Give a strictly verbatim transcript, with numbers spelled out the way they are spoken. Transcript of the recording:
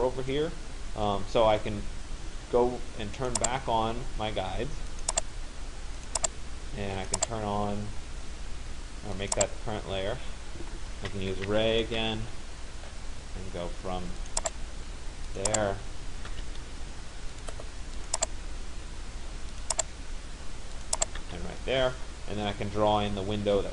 over here, um, so I can go and turn back on my guides, and I can turn on or make that the current layer. I can use ray again and go from there and right there, and then I can draw in the window that